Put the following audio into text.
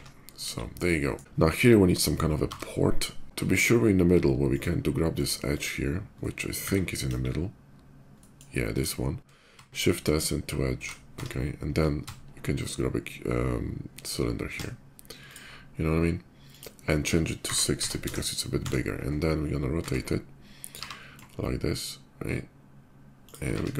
So there you go. Now here we need some kind of a port. To be sure we're in the middle where we can to grab this edge here, which I think is in the middle. Yeah, this one. Shift S into edge. Okay, and then you can just grab a cylinder here. You know what I mean? And change it to 60 because it's a bit bigger. And then we're gonna rotate it like this, right? And we're